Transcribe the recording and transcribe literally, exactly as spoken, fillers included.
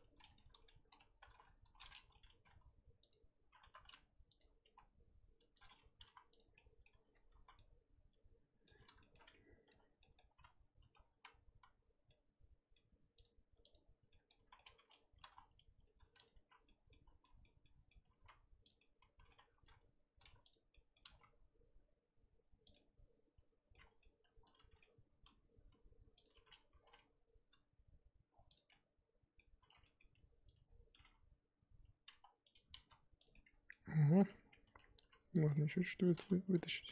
Ага. Можно еще что-то вытащить.